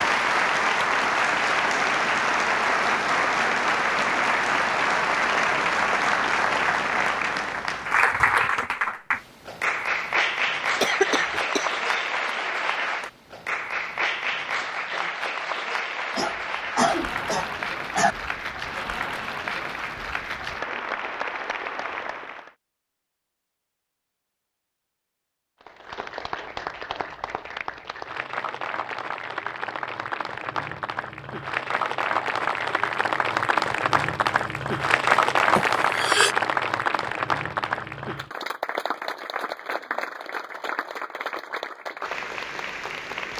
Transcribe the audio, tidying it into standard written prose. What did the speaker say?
(no speech)